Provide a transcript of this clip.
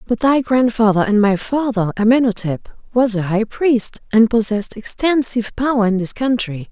But thy grandfather and my father, Amenhotep, was a high priest and possessed extensive power in this country.